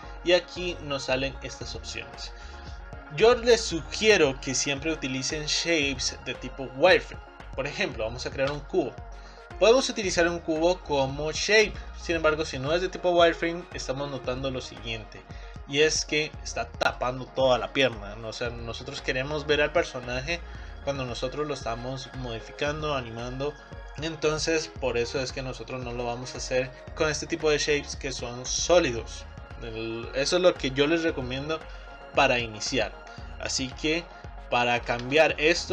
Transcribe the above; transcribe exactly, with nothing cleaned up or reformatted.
y aquí nos salen estas opciones. Yo les sugiero que siempre utilicen shapes de tipo wireframe. Por ejemplo, vamos a crear un cubo. Podemos utilizar un cubo como shape. Sin embargo, si no es de tipo wireframe, estamos notando lo siguiente. Y es que está tapando toda la pierna, ¿no? O sea, nosotros queremos ver al personaje cuando nosotros lo estamos modificando, animando. Entonces, por eso es que nosotros no lo vamos a hacer con este tipo de shapes que son sólidos. El, eso es lo que yo les recomiendo para iniciar. Así que para cambiar esto,